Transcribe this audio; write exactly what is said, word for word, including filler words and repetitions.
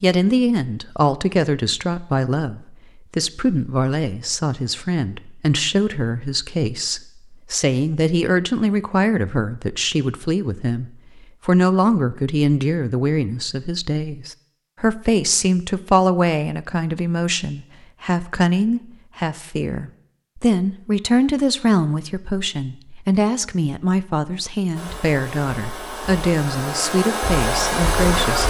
Yet in the end, altogether distraught by love, this prudent varlet sought his friend, and showed her his case, saying that he urgently required of her that she would flee with him, for no longer could he endure the weariness of his days. Her face seemed to fall away in a kind of emotion, half cunning, half fear. Then return to this realm with your potion, and ask me at my father's hand. Fair daughter, a damsel sweet of face and gracious